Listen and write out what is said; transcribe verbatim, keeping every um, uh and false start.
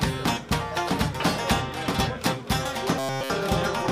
(no speech)